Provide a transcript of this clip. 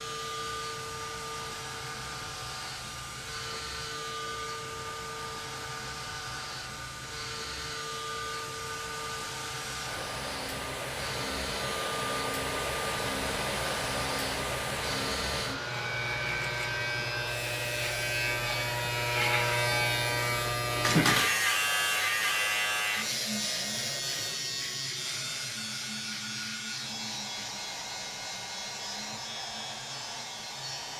(no speech)